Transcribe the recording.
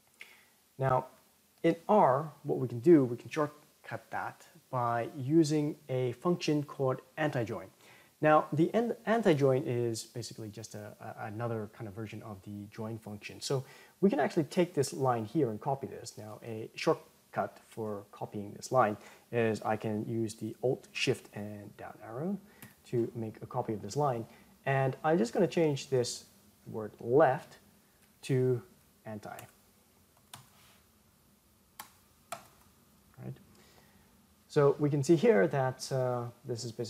Now, in R, what we can do, we can shortcut that by using a function called anti-join. Now, the anti-join is basically just another kind of version of the join function. So we can actually take this line here and copy this. Now, a shortcut for copying this line is I can use the Alt, Shift, and down arrow to make a copy of this line. And I'm just going to change this word left to anti. Right? So we can see here that this is basically